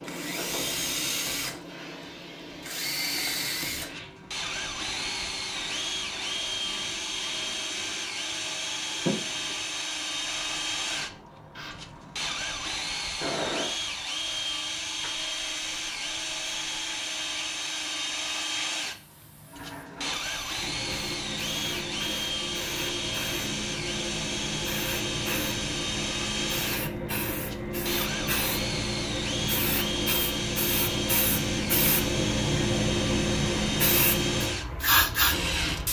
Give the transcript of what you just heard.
(no speech)